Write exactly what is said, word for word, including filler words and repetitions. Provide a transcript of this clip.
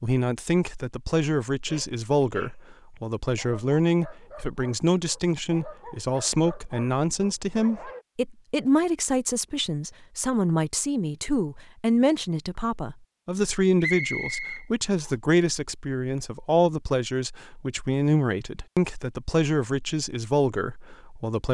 Will he not think that the pleasure of riches is vulgar, while the pleasure of learning, if it brings no distinction, is all smoke and nonsense to him? It, it might excite suspicions. Someone might see me, too, and mention it to Papa. Of the three individuals, which has the greatest experience of all the pleasures which we enumerated? Think that the pleasure of riches is vulgar, while the pleasure